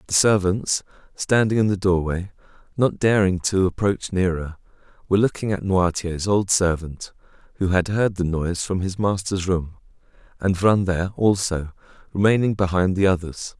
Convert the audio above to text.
The servants, standing in the doorway, not daring to approach nearer, were looking at Noirtier's old servant, who had heard the noise from his master's room, and run there also, remaining behind the others.